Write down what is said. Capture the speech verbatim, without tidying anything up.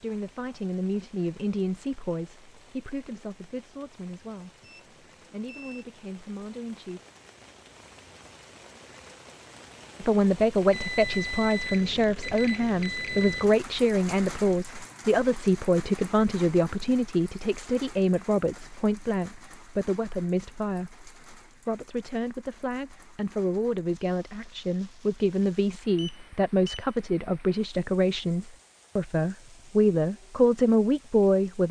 During the fighting in the mutiny of Indian sepoys, he proved himself a good swordsman as well, and even when he became commander-in-chief. But when the beggar went to fetch his prize from the sheriff's own hands, there was great cheering and applause. The other sepoy took advantage of the opportunity to take steady aim at Roberts, point blank, but the weapon missed fire. Roberts returned with the flag, and for reward of his gallant action was given the V C, that most coveted of British decorations. Wheeler calls him a weak boy with